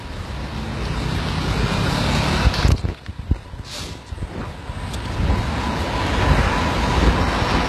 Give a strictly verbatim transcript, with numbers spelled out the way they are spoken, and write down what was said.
(no speech)